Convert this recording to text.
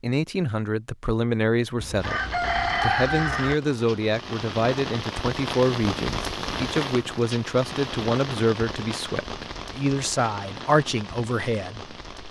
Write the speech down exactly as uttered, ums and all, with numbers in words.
In eighteen hundred, the preliminaries were settled. The heavens near the zodiac were divided into twenty-four regions, each of which was entrusted to one observer to be swept. Either side, arching overhead.